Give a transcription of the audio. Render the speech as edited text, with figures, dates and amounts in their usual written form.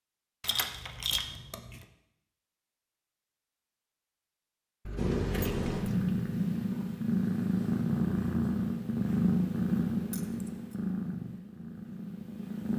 (no speech)